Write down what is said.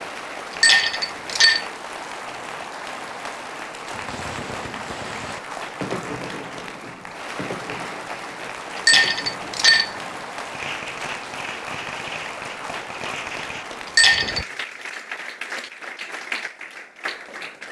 (no speech)